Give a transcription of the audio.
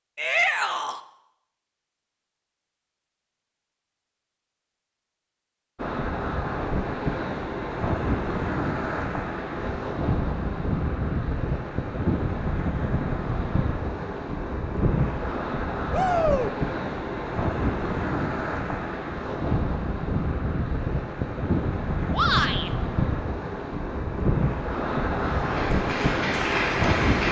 Ew! Why?